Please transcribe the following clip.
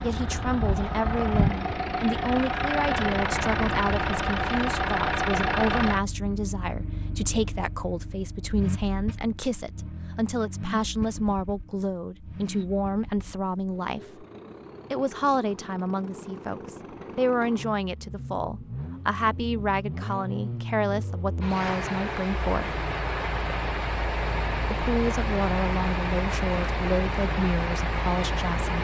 yet he trembled in every limb, and the only clear idea that struggled out of his confused thoughts was an overmastering desire to take that cold face between his hands and kiss it until its passionless marble glowed into warm and throbbing life. It was holiday time among the sea folks. They were enjoying it to the full, a happy, ragged colony, careless of what the morrows might bring forth. The pools of water along the low shores glowed like mirrors of polished jacinth,